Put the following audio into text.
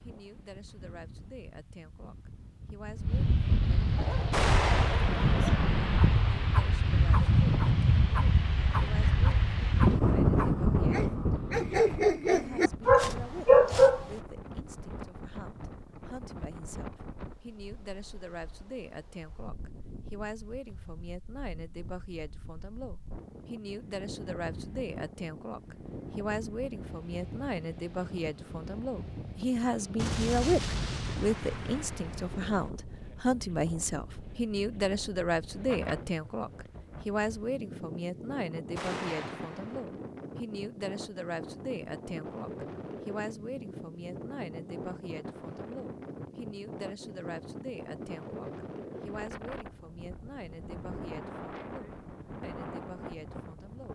He knew that I should arrive today at 10 o'clock. He was waiting for me. He knew that I should arrive today at 10 o'clock. He was waiting for me at 9 at the Barrière de Fontainebleau. He knew that I should arrive today at 10 o'clock. He was waiting for me at 9 at the Barrière de Fontainebleau. He has been here a week, with the instinct of a hound, hunting by himself. He knew that I should arrive today at 10 o'clock. He was waiting for me at 9 at the Barrière de Fontainebleau. He knew that I should arrive today at 10 o'clock. He was waiting for me at 9 at the Barrière de Fontainebleau. He knew that I should arrive today at 10 o'clock. He was waiting for me at 9 at the Barrière de Fontainebleau.